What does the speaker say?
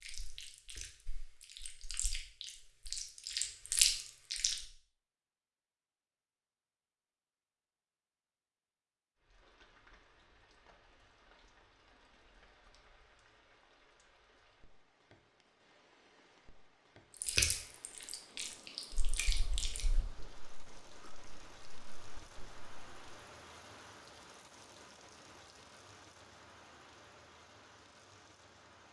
(no speech)